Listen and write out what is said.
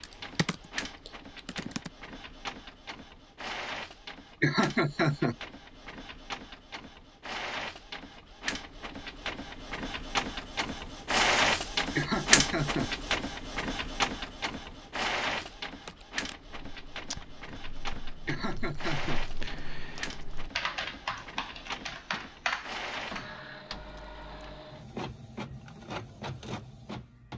(no speech)